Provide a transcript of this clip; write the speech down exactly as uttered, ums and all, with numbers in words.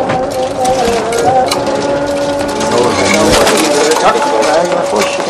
(no speech)